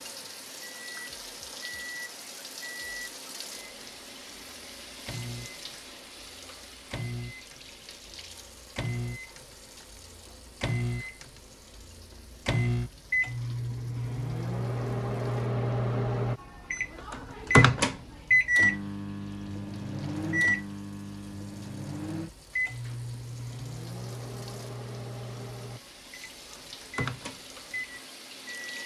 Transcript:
(no speech)